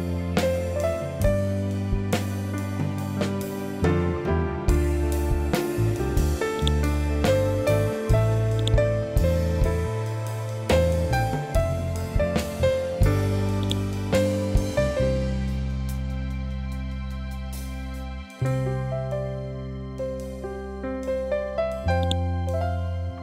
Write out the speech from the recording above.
(no speech)